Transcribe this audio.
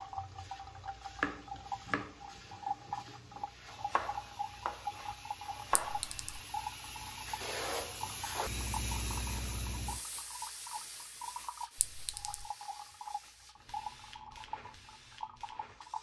(no speech)